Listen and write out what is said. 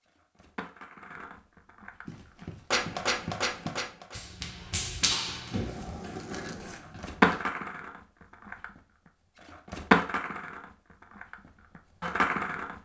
(no speech)